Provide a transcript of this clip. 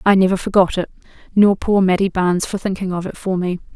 I never forgot it, nor poor Maddie Barnes for thinking of it for me.